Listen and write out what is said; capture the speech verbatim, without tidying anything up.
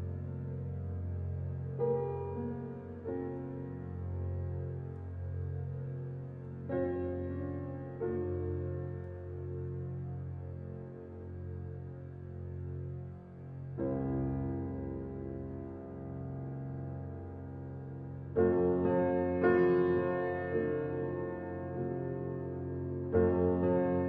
(no speech)